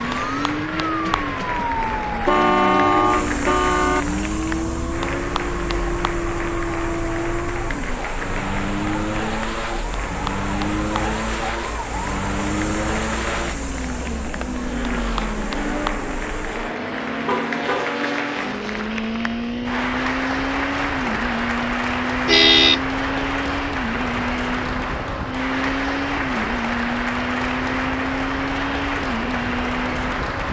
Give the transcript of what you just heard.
(no speech)